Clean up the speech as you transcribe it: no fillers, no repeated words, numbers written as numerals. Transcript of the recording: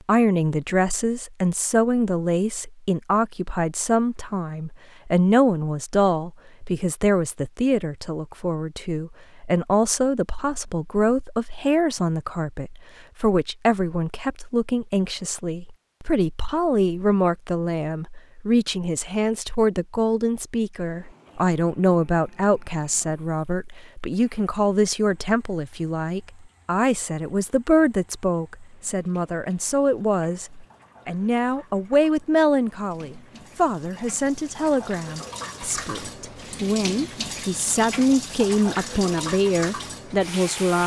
Ironing the dresses and sewing the lace occupied some time, and no one was dull, because there was the theater to look forward to, and also the possible growth of hairs on the carpet, for which everyone kept looking anxiously. "Pretty Polly," remarked the Lamb, reaching his hands toward the golden speaker. "I don't know about outcasts," said Robert, "but you can call this your temple if you like." "I said it was the bird that spoke," said Mother, and so it was. "And now away with melancholy. Father has sent a telegram." Spirit, when he suddenly came upon a bear that was lying